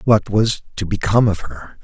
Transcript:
What was to become of her?